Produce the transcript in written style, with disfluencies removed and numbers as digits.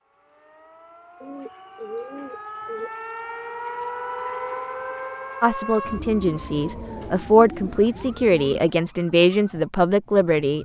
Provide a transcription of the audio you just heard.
Possible contingencies afford complete security against invasions of the public liberty